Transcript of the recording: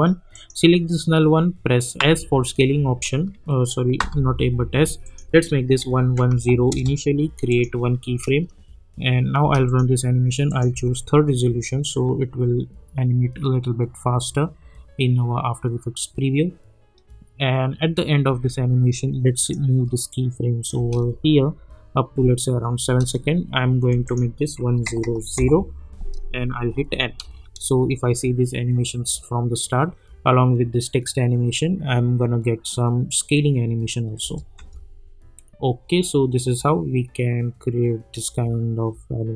one. Select this null one, press S for scaling option. Sorry, not A but S. Let's make this 110 initially, create one keyframe, and now I'll run this animation. I'll choose third resolution so it will animate a little bit faster in our After Effects preview. And at the end of this animation, let's move this keyframes over here up to, let's say, around 7 seconds. I'm going to make this 100 and I'll hit N. So if I see these animations from the start along with this text animation, I'm gonna get some scaling animation also. Okay, so this is how we can create this kind of animation.